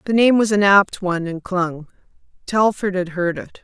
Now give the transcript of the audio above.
The name was an apt one and clung. Telford had heard it.